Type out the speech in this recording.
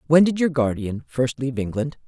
When did your guardian first leave England?